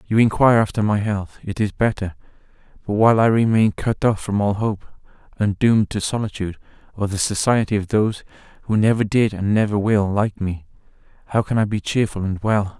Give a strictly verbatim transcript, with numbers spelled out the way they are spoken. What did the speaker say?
You inquire after my health. It is better. But while I remain cut off from all hope, and doomed to solitude, or the society of those who never did and never will like me, how can I be cheerful and well?